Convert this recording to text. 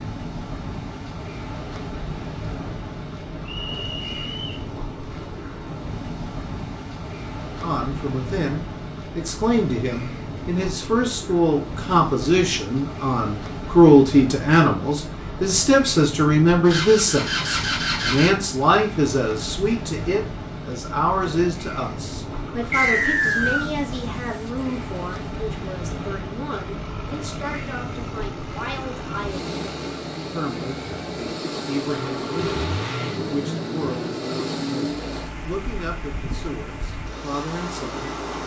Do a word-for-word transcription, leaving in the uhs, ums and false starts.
On from within exclaimed to him in his first school composition on cruelty to animals, his stepsister remembers this sentence: "An ant's life is as sweet to it as ours is to us." My father picked as many as he had room for, which was thirty-one, and started off to find wild Iowa. Firmly, Abraham Lincoln, which the world is now familiar. Looking up at the Stewarts, father and son,